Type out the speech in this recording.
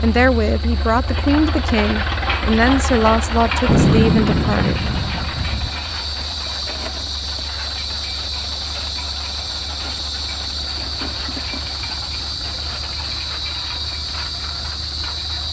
And therewith he brought the queen to the king, and then Sir Launcelot took his leave and departed.